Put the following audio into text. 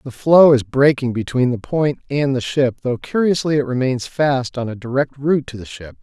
The flow is breaking between the point and the ship, though curiously it remains fast on a direct route to the ship.